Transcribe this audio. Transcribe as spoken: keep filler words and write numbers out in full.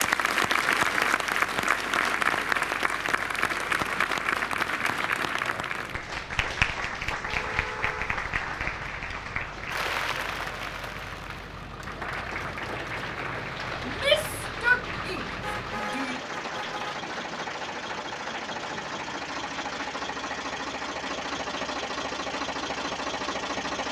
(no speech)